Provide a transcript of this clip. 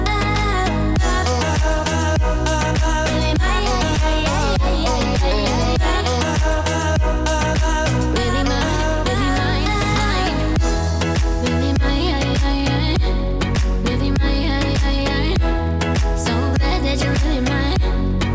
(no speech)